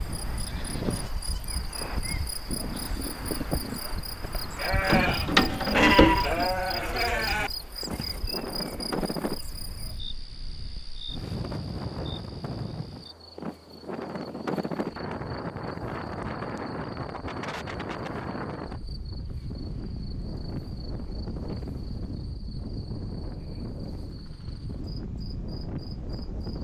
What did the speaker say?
(no speech)